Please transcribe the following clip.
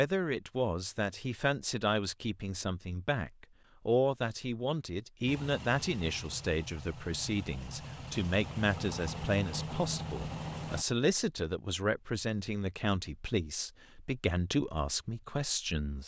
Whether it was that he fancied I was keeping something back, or that he wanted, even at that initial stage of the proceedings, to make matters as plain as possible, a solicitor that was representing the County Police began to ask me questions.